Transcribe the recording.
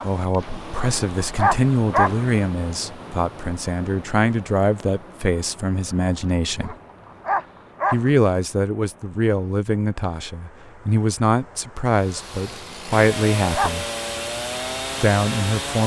Oh, how oppressive this continual delirium is, thought Prince Andrew, trying to drive that face from his imagination. He realized that it was the real, living Natasha, and he was not surprised, but quietly happy. Down in her former